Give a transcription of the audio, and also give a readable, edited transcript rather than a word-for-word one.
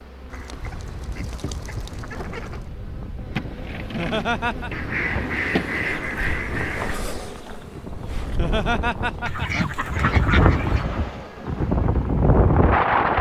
(no speech)